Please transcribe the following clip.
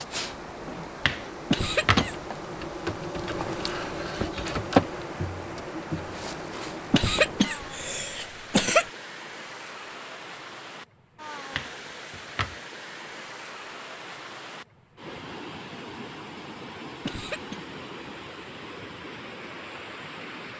(no speech)